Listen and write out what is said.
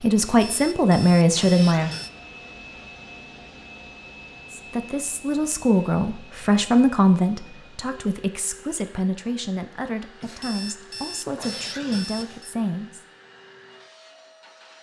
It was quite simple, that Marius should admire. That this little schoolgirl, fresh from the convent, talked with exquisite penetration and uttered, at times, all sorts of true and delicate sayings.